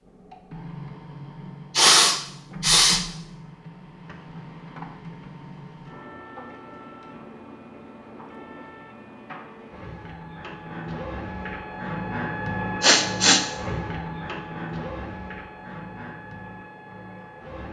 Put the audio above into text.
(no speech)